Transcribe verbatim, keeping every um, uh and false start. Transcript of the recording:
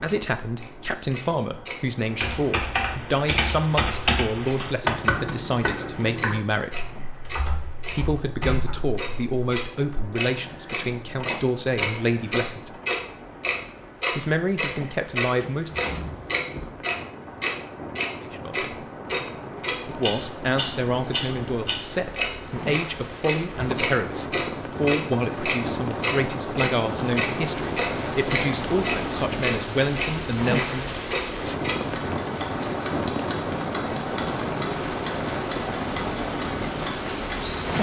As it happened, Captain Farmer, whose name she bore, had died some months before Lord Blessington had decided to make a new marriage. People had begun to talk of the almost open relations between Count d'Orsay and Lady Blessington. His memory has been kept alive most of It was, as Sir Arthur Conan Doyle has said, an age of folly and of heroism, for while it produced some of the greatest blackguards known to history, it produced also such men as Wellington and Nelson.